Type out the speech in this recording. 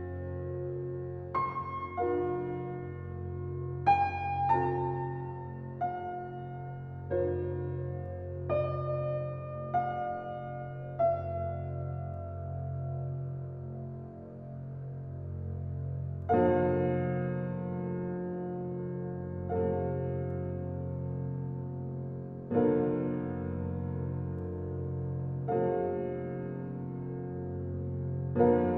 (no speech)